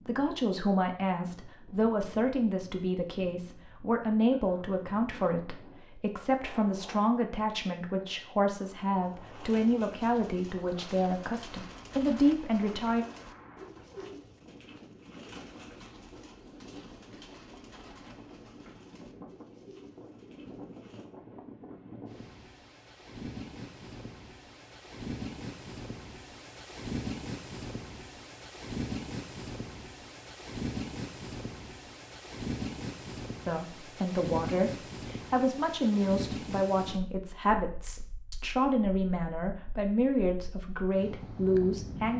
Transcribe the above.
The Gauchos whom I asked, though asserting this to be the case, were unable to account for it, except from the strong attachment which horses have to any locality to which they are accustomed. In the deep and retired and the water, I was much amused by watching its habits. Extraordinary manner by myriads of great, loose, angry